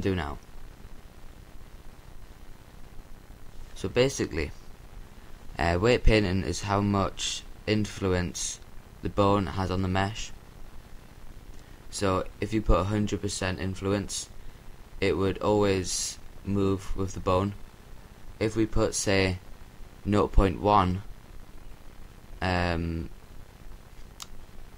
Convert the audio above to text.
do now. So basically, weight painting is how much influence the bone has on the mesh. So if you put 100% influence, it would always move with the bone. If we put, say, 0.1,